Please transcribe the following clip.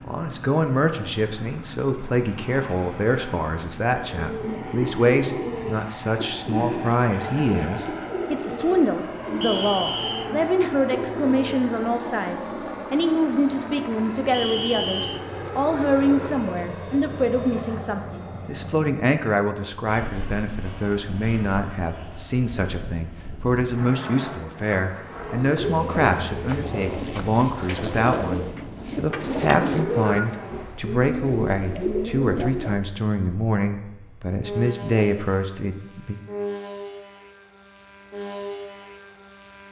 Honest-going merchant ships ain't so plaguey careful with their spars as that chap. Leastways, not such small fry as he is. It's a swindle. The law. Levin heard exclamations on all sides, and he moved into the big room together with the others, all hurrying somewhere and afraid of missing something. This floating anchor I will describe for the benefit of those who may not have seen such a thing, for it is a most useful affair, and no small craft should undertake a long cruise without one. For the path inclined to break away 2 or 3 times during the morning, but as midday approached, it